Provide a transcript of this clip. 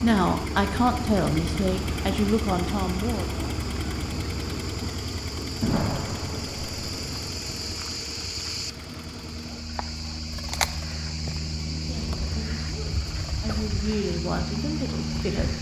Now, I can't tell a mistake as you look on Tom Ward. I really wanted a little bit of